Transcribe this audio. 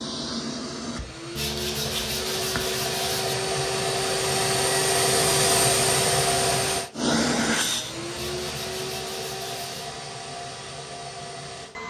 (no speech)